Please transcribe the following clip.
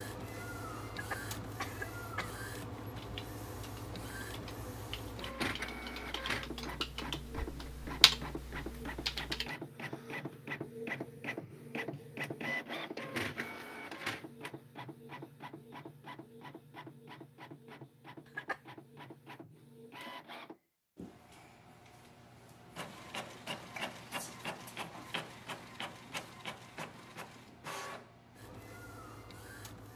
(no speech)